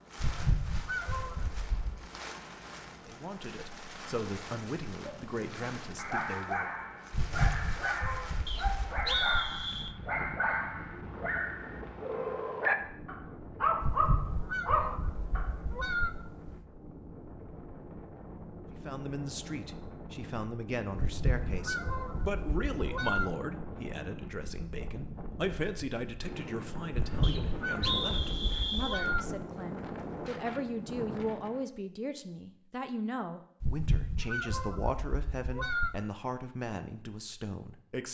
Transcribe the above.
They wanted it, so that unwittingly the great dramatists did their work. She found them in the street. She found them again on her staircase. "But really, my lord," he added, addressing Bacon, "I fancied I detected your fine Italian hand to that." "Mother," said Clem, "whatever you do, you will always be dear to me. That you know." "Winter changes the water of heaven and the heart of man into a stone."